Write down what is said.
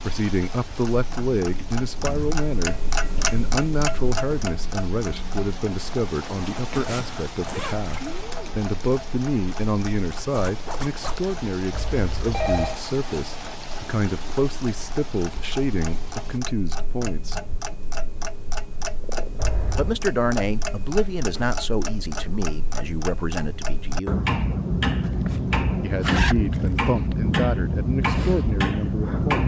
proceeding up the left leg in a spiral manner. An unnatural hardness and reddish would have been discovered on the upper aspect of the calf, and above the knee and on the inner side an extraordinary expanse of bruised surface, a kind of closely stippled shading of contused points. But Mr. Darnay, oblivion is not so easy to me as you represent it to be to you. He had indeed been bumped and battered at an extraordinary number of points.